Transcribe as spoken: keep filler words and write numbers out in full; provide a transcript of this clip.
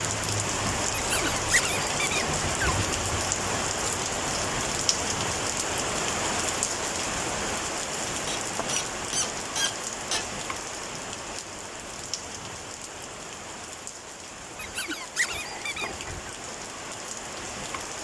(no speech)